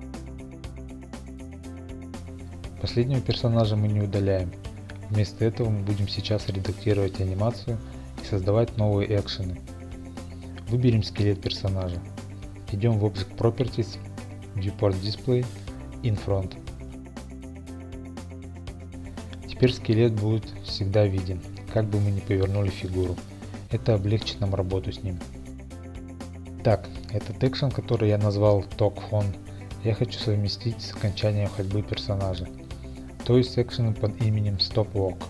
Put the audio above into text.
Последнего персонажа мы не удаляем. Вместо этого мы будем сейчас редактировать анимацию и создавать новые экшены. Выберем скелет персонажа. Идем в Object Properties, Viewport Display, In Front. Теперь скелет будет всегда виден, как бы мы ни повернули фигуру. Это облегчит нам работу с ним. Так, этот экшен, который я назвал Talk On, я хочу совместить с окончанием ходьбы персонажа, то есть экшеном под именем Stop Walk.